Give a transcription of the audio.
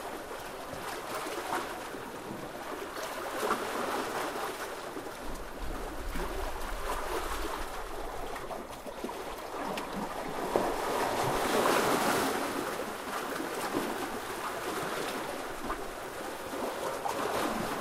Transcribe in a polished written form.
(no speech)